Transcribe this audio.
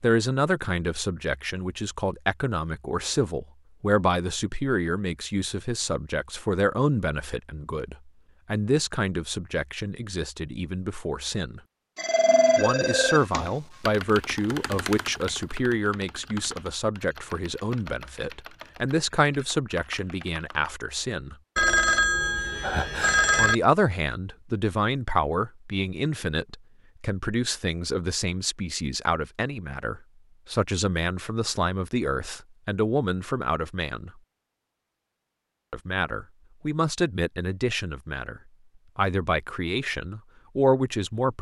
There is another kind of subjection which is called economic or civil, whereby the superior makes use of his subjects for their own benefit and good. And this kind of subjection existed even before sin. One is servile, by virtue of which a superior makes use of a subject for his own benefit, and this kind of subjection began after sin. On the other hand, the divine power, being infinite, can produce things of the same species out of any matter, such as a man from the slime of the earth, and a woman from out of man. Of matter, we must admit an addition of matter, either by creation, or, which is more